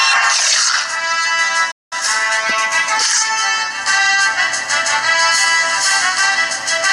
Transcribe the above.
(no speech)